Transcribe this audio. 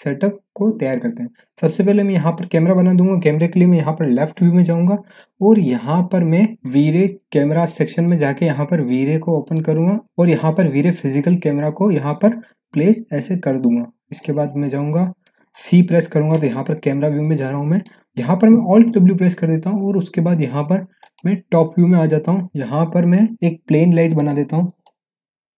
Setup को तैयार करते हैं। सबसे पहले मैं यहाँ पर कैमरा बना दूंगा। कैमरे के लिए मैं यहाँ पर लेफ्ट व्यू में जाऊँगा और यहाँ पर मैं वीरे कैमरा सेक्शन में जाके यहाँ पर वीरे को ओपन करूँगा और यहाँ पर वीरे फिजिकल कैमरा को यहाँ पर प्लेस ऐसे कर दूंगा। इसके बाद मैं जाऊँगा C प्रेस करूँगा तो यहाँ पर कैमरा व्यू में जा रहा हूँ मैं। यहाँ पर मैं Alt W प्रेस कर देता हूँ और उसके बाद यहाँ पर मैं टॉप व्यू में आ जाता हूँ। यहाँ पर मैं एक प्लेन लाइट बना देता हूँ।